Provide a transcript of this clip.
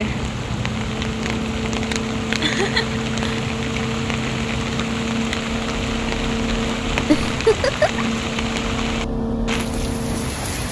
(no speech)